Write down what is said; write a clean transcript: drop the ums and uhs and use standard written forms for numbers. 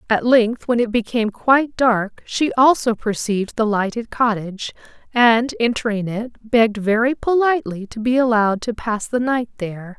At length, when it became quite dark, she also perceived the lighted cottage, and, entering it, begged very politely to be allowed to pass the night there.